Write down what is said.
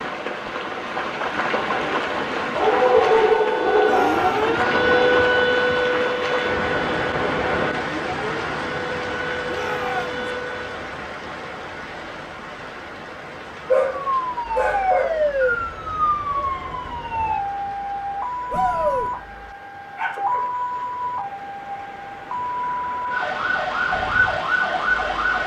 (no speech)